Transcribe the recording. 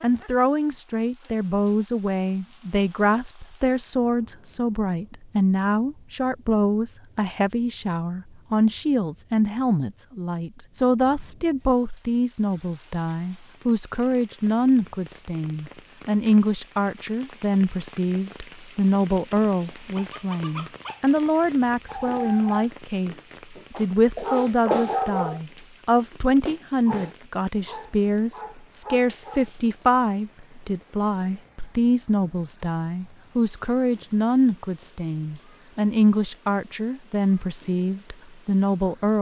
and throwing straight their bows away, they grasp their swords so bright, and now sharp blows a heavy shower on shields and helmets light. So thus did both these nobles die, whose courage none could stain. An English archer then perceived the noble Earl was slain. And the Lord Maxwell in like case did with Earl Douglas die. Of 20 Scottish spears, scarce 55 did fly. These nobles die, whose courage none could stain. An English archer then perceived the noble Earl